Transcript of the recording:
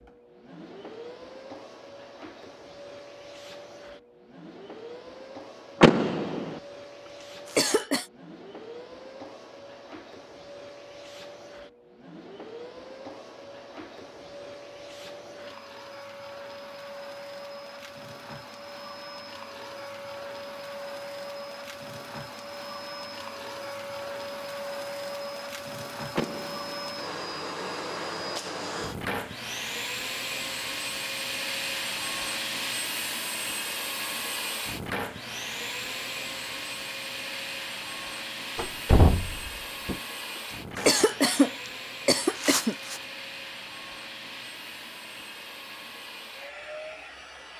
(no speech)